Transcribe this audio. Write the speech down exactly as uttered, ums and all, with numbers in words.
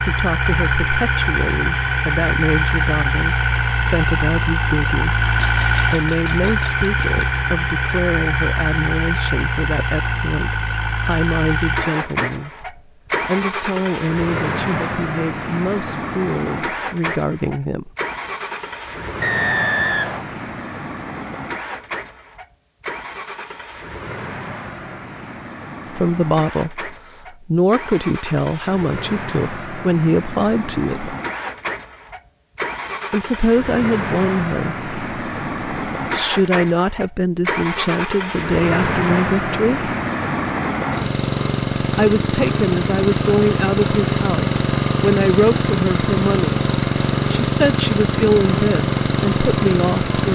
to talk to her perpetually about Major Dobbin, sent about his business, and made no scruple of declaring her admiration for that excellent, high-minded gentleman, and of telling Emmy that she had behaved most cruelly regarding him. From the bottle, nor could he tell how much he took when he applied to it. And suppose I had won her, should I not have been disenchanted the day after my victory? I was taken as I was going out of his house when I wrote to her for money. She said she was ill in bed and put me off to